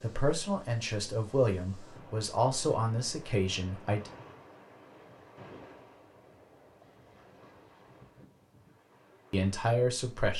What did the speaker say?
The personal interest of William was also on this occasion the entire suppression